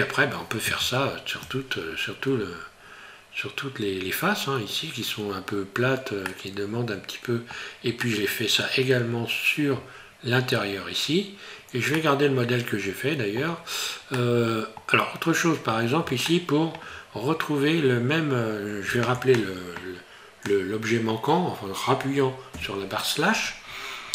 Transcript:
Après, on peut faire ça sur toutes les faces, hein, ici, qui sont un peu plates, qui demandent un petit peu. Et puis j'ai fait ça également sur l'intérieur ici. Et je vais garder le modèle que j'ai fait d'ailleurs. Alors, autre chose, par exemple, ici, pour retrouver le même... je vais rappeler l'objet manquant, en rappuyant sur la barre slash.